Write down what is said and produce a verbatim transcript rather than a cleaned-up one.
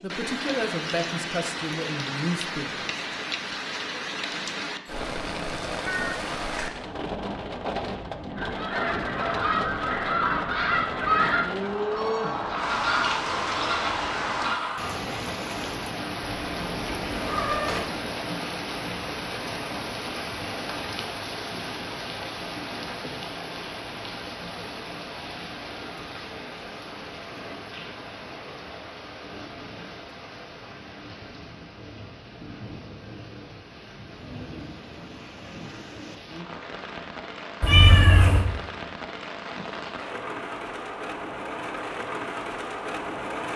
The particulars of Batten's custom were in the newspaper.